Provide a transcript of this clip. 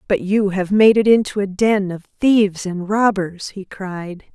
"But you have made it into a den of thieves and robbers," he cried.